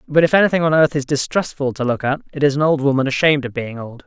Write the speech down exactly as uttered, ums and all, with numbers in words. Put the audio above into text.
But if anything on earth is distressful to look at, it is an old woman ashamed of being old.